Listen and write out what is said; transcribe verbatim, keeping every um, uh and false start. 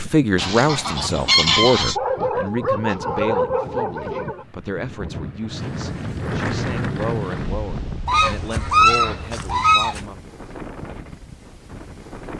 figures roused himself from boredom and recommenced bailing feebly, but their efforts were useless. She sank lower and lower, and at length rolled heavily bottom up.